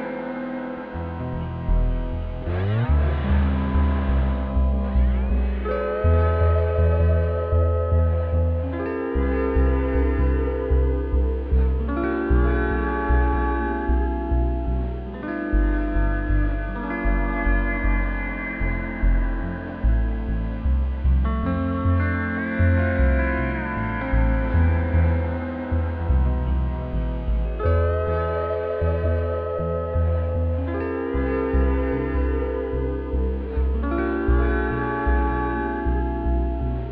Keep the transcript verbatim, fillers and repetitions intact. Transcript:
(no speech)